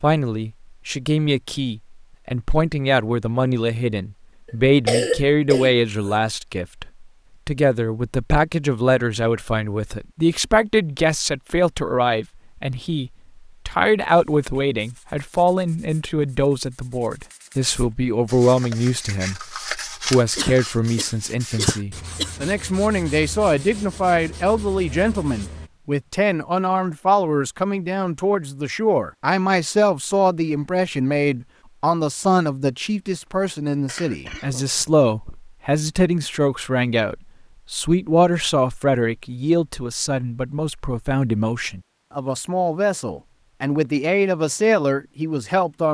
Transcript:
Finally, she gave me a key, and pointing out where the money lay hidden, bade me carry it away as her last gift, together with the package of letters I would find with it. The expected guests had failed to arrive, and he, tired out with waiting, had fallen into a doze at the board. This will be overwhelming news to him, who has cared for me since infancy. The next morning they saw a dignified elderly gentleman with 10 unarmed followers coming down towards the shore. I myself saw the impression made on the son of the chiefest person in the city. As his slow, hesitating strokes rang out, Sweetwater saw Frederick yield to a sudden but most profound emotion. Of a small vessel, and with the aid of a sailor, he was helped on